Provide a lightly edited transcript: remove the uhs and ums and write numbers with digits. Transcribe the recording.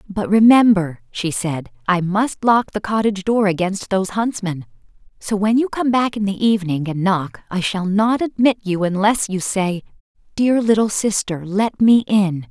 "But remember," she said, "I must lock the cottage door against those huntsmen. So when you come back in the evening and knock, I shall not admit you unless you say, 'Dear little sister, let me in.'